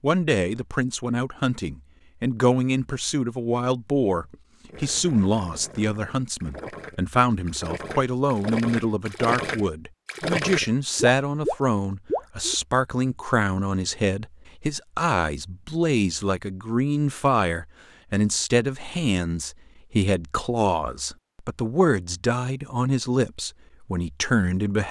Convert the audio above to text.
One day the prince went out hunting, and going in pursuit of a wild boar, he soon lost the other huntsmen, and found himself quite alone in the middle of a dark wood. The magician sat on a throne, a sparkling crown on his head. His eyes blazed like a green fire, and instead of hands, he had claws. But the words died on his lips when he turned and beheld